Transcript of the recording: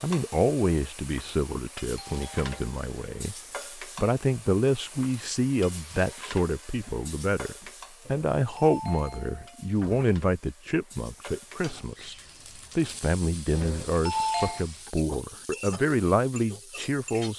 I mean always to be civil to Tip when he comes in my way, but I think the less we see of that sort of people, the better. And I hope, Mother, you won't invite the Chipmunks at Christmas. These family dinners are such a bore. A very lively, cheerful,